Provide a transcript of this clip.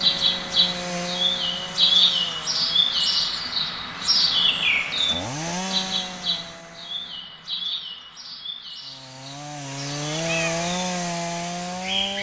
(no speech)